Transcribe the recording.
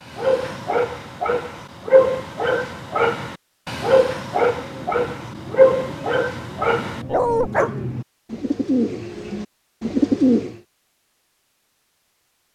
(no speech)